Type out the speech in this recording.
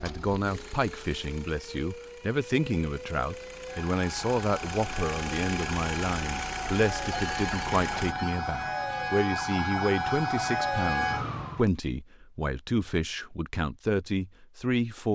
I'd gone out pike fishing, bless you, never thinking of a trout, and when I saw that whopper on the end of my line, blessed if it didn't quite take me aback. Where you see he weighed 26 pounds, 20, while 2 fish would count 30, 3, 4,